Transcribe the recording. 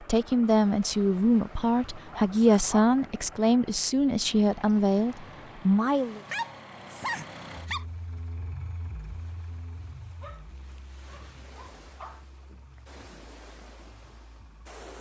Taking them into a room apart, Hagi-San exclaimed as soon as she had unveiled, "My lord!"